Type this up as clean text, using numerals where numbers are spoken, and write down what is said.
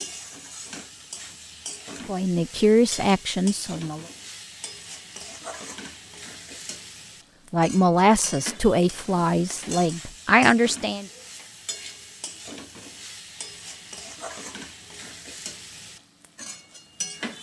Ako ay curious actions like molasses to a fly's leg. I understand.